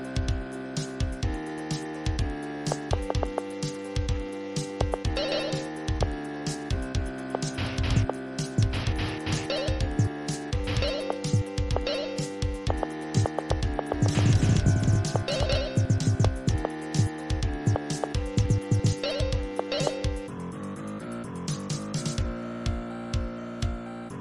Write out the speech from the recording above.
(no speech)